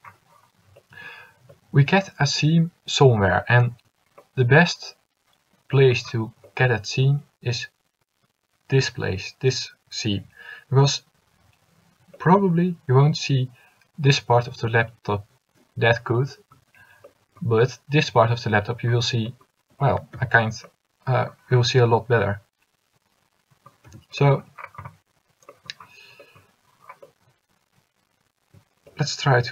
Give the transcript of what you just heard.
We get a theme somewhere, and the best place to get that theme is this place, this theme, because probably you won't see this part of the laptop that good, but this part of the laptop you will see, well, you will see a lot better. So let's try to